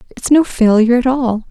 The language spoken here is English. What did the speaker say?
It's no failure at all.